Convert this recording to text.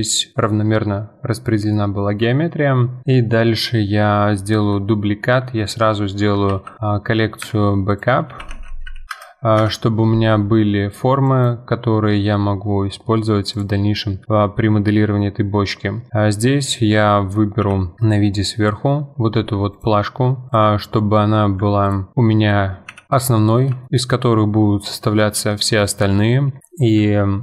Здесь равномерно распределена была геометрия. И дальше я сделаю дубликат. Я сразу сделаю коллекцию backup, чтобы у меня были формы, которые я могу использовать в дальнейшем при моделировании этой бочки. Здесь я выберу на виде сверху вот эту вот плашку, чтобы она была у меня основной, из которых будут составляться все остальные. И